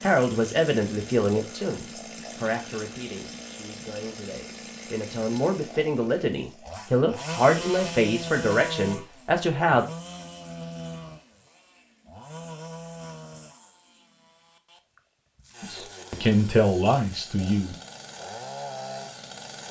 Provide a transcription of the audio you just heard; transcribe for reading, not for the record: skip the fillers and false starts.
Harold was evidently feeling it too, for after repeating, "She's going today," in a tone more befitting the litany, he looked hard in my face for direction as to how can tell lies to you.